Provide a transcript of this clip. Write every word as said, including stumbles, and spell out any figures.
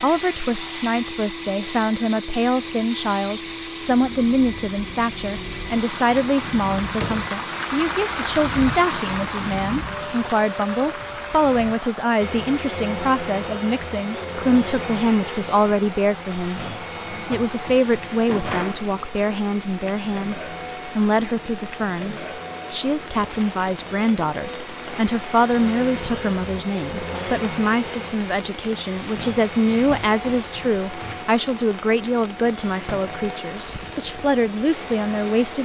Oliver Twist's ninth birthday found him a pale, thin child, somewhat diminutive in stature, and decidedly small in circumference. "You give the children Daffy, Missus Mann?" inquired Bumble, following with his eyes the interesting process of mixing. Clem took the hand which was already bared for him. It was a favorite way with them to walk bare hand in bare hand, and led her through the ferns. She is Captain Vi's granddaughter, and her father merely took her mother's name. But with my system of education, which is as new as it is true, I shall do a great deal of good to my fellow creatures, which fluttered loosely on their wasted